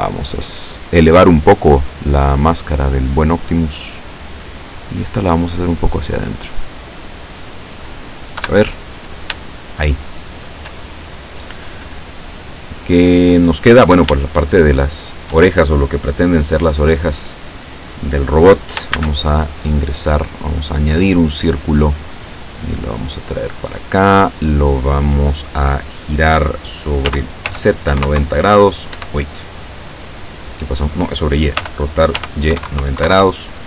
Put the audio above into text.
Vamos a elevar un poco la máscara del buen Optimus. Y esta la vamos a hacer un poco hacia adentro. A ver. Ahí. ¿Qué nos queda? Bueno, por la parte de las orejas, o lo que pretenden ser las orejas del robot, vamos a ingresar, vamos a añadir un círculo y lo vamos a traer para acá, lo vamos a girar sobre Z 90 grados, wait, ¿qué pasó? No, es sobre Y, rotar Y 90 grados,